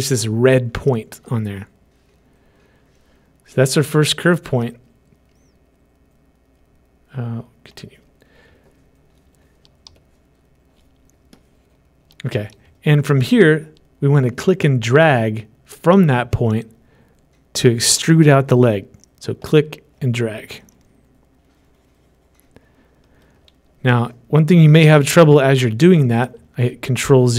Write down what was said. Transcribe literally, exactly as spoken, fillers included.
this red point on there. So that's our first curve point. Uh, continue. Okay, and from here, we want to click and drag from that point to extrude out the leg. So click and drag. Now, one thing you may have trouble as you're doing that, I hit Control Z